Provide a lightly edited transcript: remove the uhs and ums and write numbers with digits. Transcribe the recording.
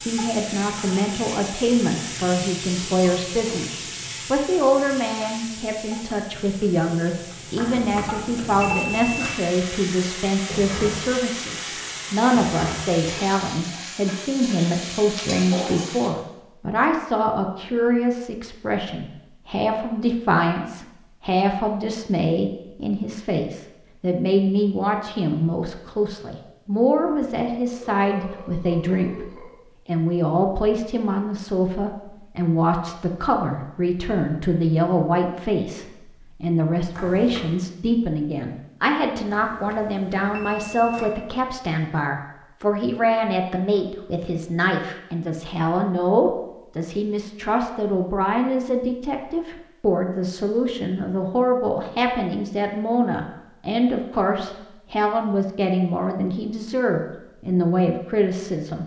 He had not the mental attainment for his employer's business. But the older man kept in touch with the younger, even after he found it necessary to dispense with his services. None of us, save Helen, had seen him at close range before. But I saw a curious expression, half of defiance, half of dismay, in his face, that made me watch him most closely. Moore was at his side with a drink, and we all placed him on the sofa and watched the color return to the yellow-white face and the respirations deepen again. I had to knock one of them down myself with a capstan bar, for he ran at the mate with his knife. And does Helen know? Does he mistrust that O'Brien is a detective? Toward the solution of the horrible happenings at Mona. And of course, Helen was getting more than he deserved in the way of criticism.